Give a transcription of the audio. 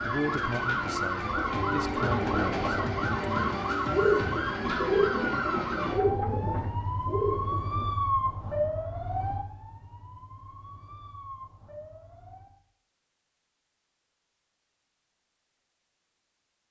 The War Department is saying this crowd of rebels keep them quiet.